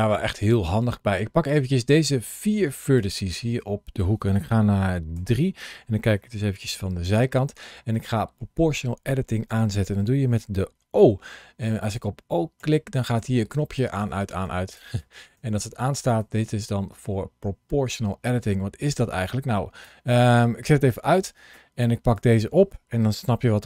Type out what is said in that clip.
wel echt heel handig bij. Ik pak eventjes deze 4 vertices hier op de hoek en ik ga naar 3. En dan kijk ik dus eventjes van de zijkant. En ik ga proportional editing aanzetten. En dat doe je met de O. En als ik op O klik, dan gaat hier een knopje aan, uit. En als het aanstaat, dit is dan voor proportional editing. Wat is dat eigenlijk? Nou, ik zet het even uit en ik pak deze op en dan snap je wat